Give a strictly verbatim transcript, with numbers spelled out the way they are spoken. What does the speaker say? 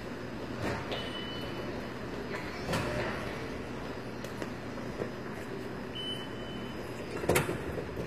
(no speech)